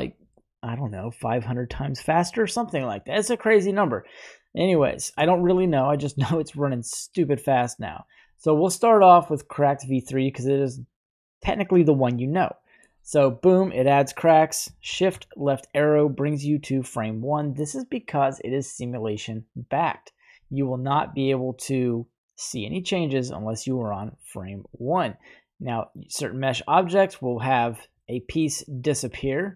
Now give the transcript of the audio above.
like, I don't know, 500 times faster, something like that. It's a crazy number. Anyways, I don't really know. I just know it's running stupid fast now. So we'll start off with cracked v3 because it is technically the one you know. So boom, it adds cracks. Shift left arrow brings you to frame 1. This is because it is simulation backed. You will not be able to see any changes unless you are on frame 1. Now, certain mesh objects will have a piece disappear